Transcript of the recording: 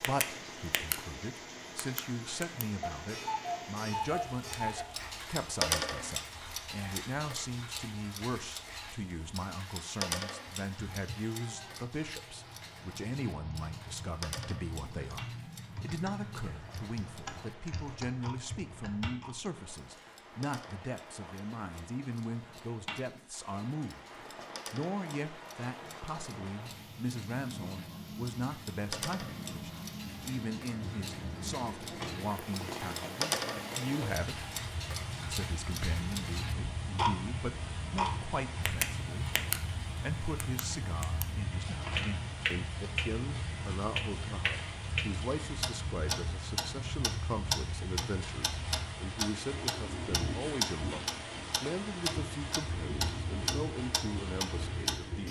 But, he concluded, since you sent me about it, my judgment has capsized itself, and it now seems to me worse to use my uncle's sermons than to have used the bishop's, which anyone might discover to be what they are. It did not occur to Wingfold that people generally speak from the surfaces, not the depths of their minds, even when those depths are moved, nor yet that possibly Mrs. Ramshorn was not the best type of Christian, even in his soft, walking kind of way. You have it, said his companion indeed, but not quite offensively, and put his cigar in his mouth again. Etienne, an artful clerk, whose wife is described as a succession of conflicts and adventures, and who is said to have been always in love, landed with a few companions and fell into an ambuscade of these.